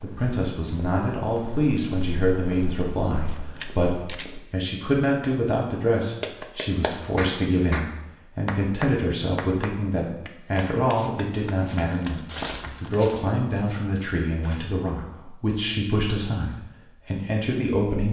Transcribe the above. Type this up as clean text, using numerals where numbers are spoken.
The princess was not at all pleased when she heard the maiden's reply, but as she could not do without the dress, she was forced to give in, and contented herself with thinking that, after all, it did not matter much. The girl climbed down from the tree and went to the rock, which she pushed aside, and entered the opening